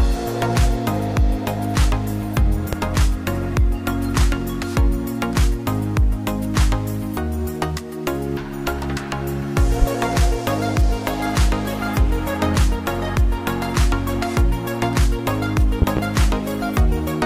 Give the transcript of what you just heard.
(no speech)